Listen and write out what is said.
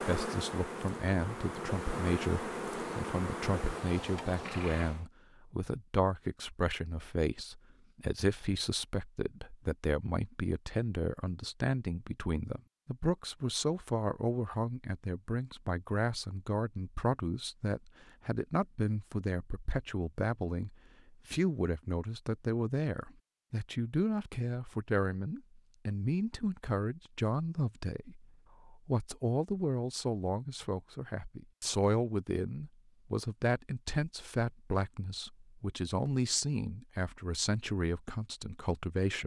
Festus looked from Anne to the trumpet major, and from the trumpet major back to Anne, with a dark expression of face, as if he suspected that there might be a tender understanding between them. The brooks were so far overhung at their brinks by grass and garden produce that, had it not been for their perpetual babbling, few would have noticed that they were there. That you do not care for Derriman, and mean to encourage John Loveday. What's all the world so long as folks are happy? Soil within was of that intense fat blackness which is only seen after a century of constant cultivation.